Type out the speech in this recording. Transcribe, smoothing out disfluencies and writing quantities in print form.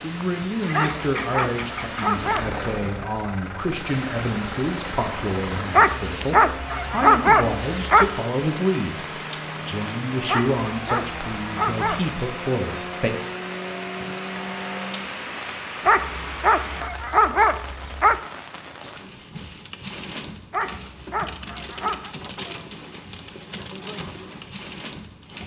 Renewing Mr. R.A. Ketton's essay on Christian evidences, popular and critical, I was obliged to follow his lead, jamming the issue on such views as he put forward. Faith.